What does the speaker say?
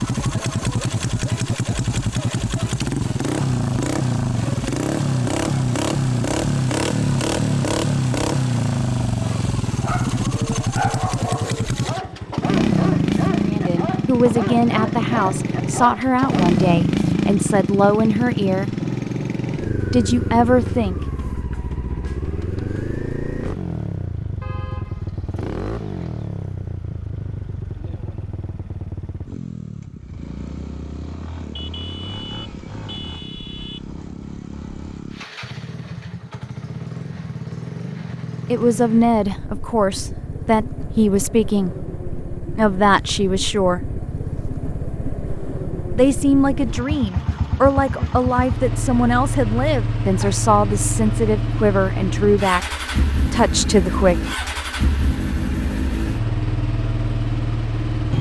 Who was again at the house, sought her out one day and said low in her ear, "Did you ever think It was of Ned, of course, that he was speaking. Of that she was sure. They seemed like a dream, or like a life that someone else had lived. Spencer saw the sensitive quiver and drew back, touched to the quick.